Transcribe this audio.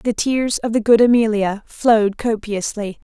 The tears of the good Amelia flowed copiously.